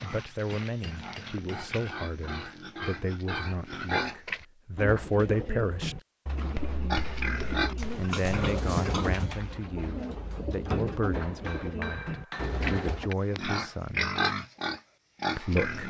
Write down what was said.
But there were many who were so hardened that they would not look. Therefore they perished. And then may God grant unto you that your burdens may be light through the joy of his Son. Look,